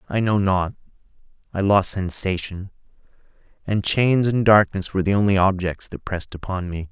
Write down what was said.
I know not. I lost sensation, and chains and darkness were the only objects that pressed upon me.